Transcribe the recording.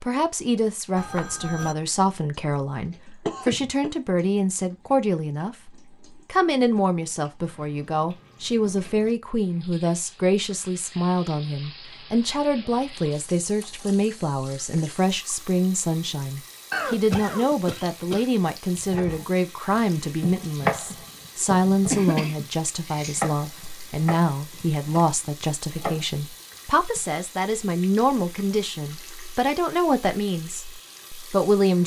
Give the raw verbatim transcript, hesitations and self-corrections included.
Perhaps Edith's reference to her mother softened Caroline, for she turned to Bertie and said cordially enough, "Come in and warm yourself before you go." She was a fairy queen who thus graciously smiled on him and chattered blithely as they searched for mayflowers in the fresh spring sunshine. He did not know but that the lady might consider it a grave crime to be mittenless. Silence alone had justified his love, and now he had lost that justification. "Papa says that is my normal condition, but I don't know what that means." But William